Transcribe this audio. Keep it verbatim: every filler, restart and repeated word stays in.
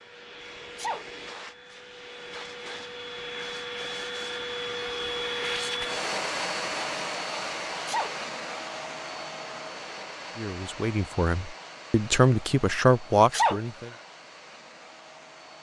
Here was waiting for him. He determined to keep a sharp watch for anything.